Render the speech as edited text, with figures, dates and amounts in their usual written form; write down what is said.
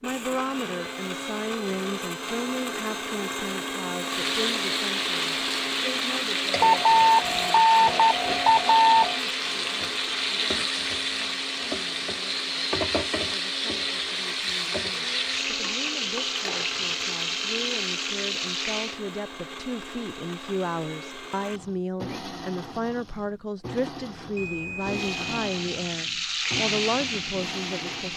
My barometer and the sighing winds and filmy, half-transparent clouds that dimmed the sunshine gave notice of the bloom of this celestial cloud grew and matured and fell to a depth of 2 feet in a few hours. Eyes meal, and the finer particles drifted freely, rising high in the air, while the larger portions of the